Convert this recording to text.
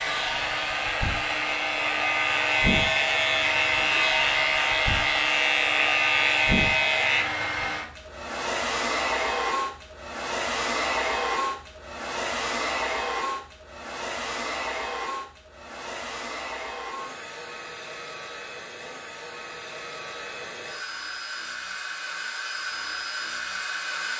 (no speech)